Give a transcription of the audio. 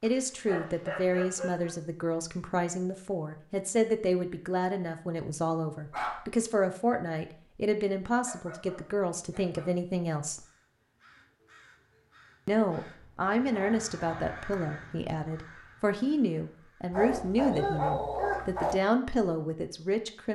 It is true that the various mothers of the girls comprising the 4 had said that they would be glad enough when it was all over, because for a fortnight it had been impossible to get the girls to think of anything else. "No, I'm in earnest about that pillow," he added, for he knew, and Ruth knew that he knew, that the down pillow with its rich crimson